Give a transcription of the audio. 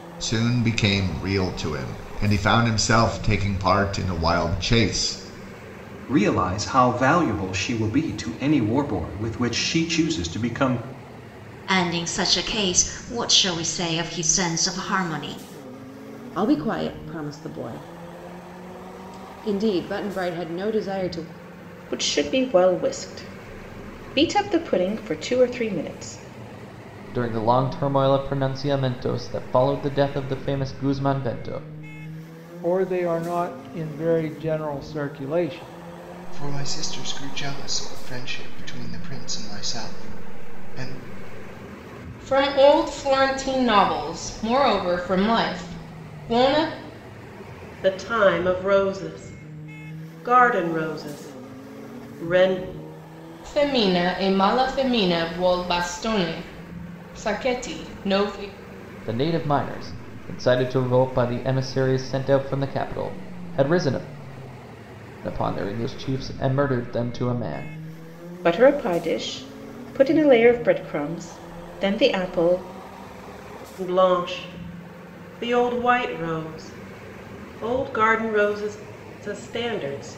soon became real to him, and he found himself taking part in a wild chase. Realize how valuable she will be to any warborn with which she chooses to become. And in such a case, what shall we say of his sense of harmony? I'll be quiet, promised the boy. Indeed, Button-Bright had no desire to, which should be well whisked. Beat up the pudding for 2 or 3 minutes. During the long turmoil of pronunciamentos that followed the death of the famous Guzman Bento. Or they are not in very general circulation. For my sisters grew jealous of the friendship between the prince and myself, and from old Florentine novels, moreover from life. Buona? The time of roses, garden roses, Femmina e mala femmina vuol bastone, sacchetti, novi. The native miners, incited to revolt by the emissaries sent out from the capital, had risen upon their English chiefs and murdered them to a man. Butter a pie dish, put in a layer of breadcrumbs, then the apple, Blanche, the old white rose, old garden roses as standards,